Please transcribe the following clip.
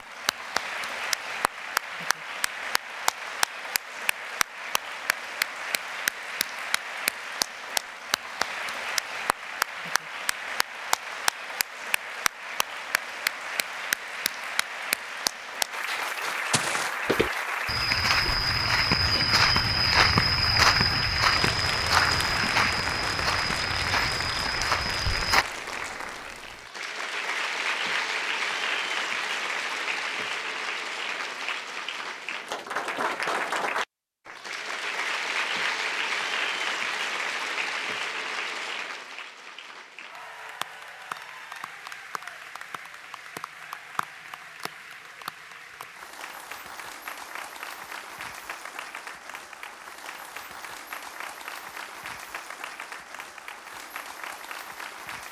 (no speech)